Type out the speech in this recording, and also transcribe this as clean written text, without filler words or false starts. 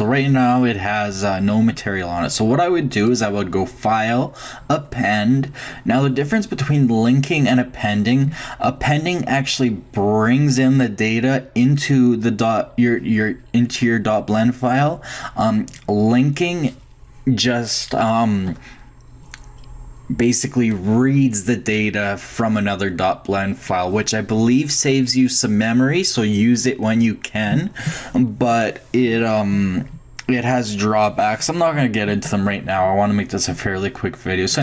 So right now it has no material on it. So what I would do is I would go File, Append. Now the difference between linking and appending actually brings in the data into the into your .blend file. Linking just basically reads the data from another .blend file, which I believe saves you some memory, so use it when you can, but it has drawbacks. I'm not going to get into them right now. I want to make this a fairly quick video. So